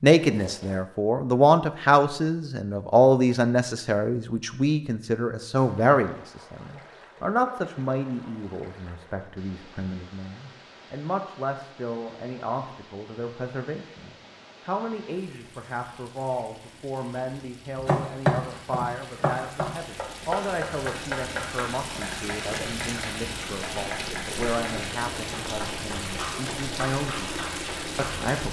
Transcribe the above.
Nakedness, therefore, the want of houses and of all these unnecessaries which we consider as so very necessary, are not such mighty evils in respect to these primitive men, and much less still any obstacle to their preservation. How many ages perhaps revolve before men beheld any other fire but that of the heavens? All that I shall repeat I prefer must be true without any intermixture of falsehood, but where I may happen to call opinion, and choose my own views. Such I